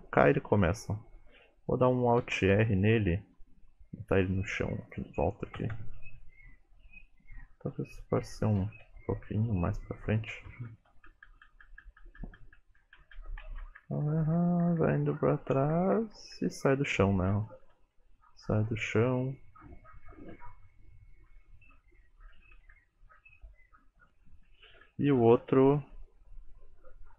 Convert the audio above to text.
cá ele começa. Vou dar um Alt R nele. Botar ele no chão, de volta aqui. Talvez isso possa ser um pouquinho mais pra frente. Vai indo pra trás e sai do chão, né? Sai do chão. E o outro